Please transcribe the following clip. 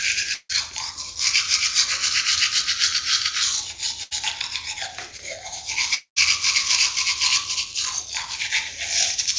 (no speech)